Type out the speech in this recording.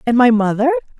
And my mother